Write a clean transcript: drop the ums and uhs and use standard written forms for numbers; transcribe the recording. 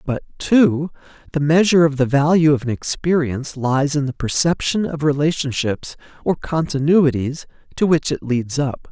But 2, the measure of the value of an experience lies in the perception of relationships or continuities to which it leads up.